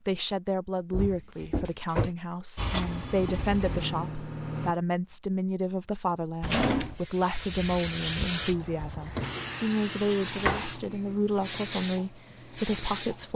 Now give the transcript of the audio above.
They shed their blood lyrically for the counting house, and they defended the shop, that immense diminutive of the fatherland, with Lacedaemonian enthusiasm. King Roosevelt was arrested in the Rue de la Poissonnerie, with his pockets